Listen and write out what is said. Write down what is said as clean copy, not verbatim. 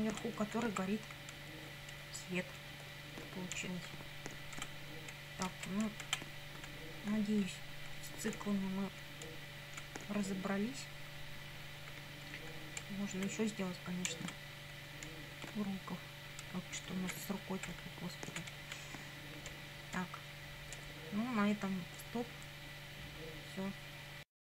наверху, который горит свет. Получилось. Так, ну, надеюсь, с циклами мы разобрались. Можно еще сделать, конечно, уроков. Так, что у нас с рукой такой, господи. Так, ну, на этом стоп. Все.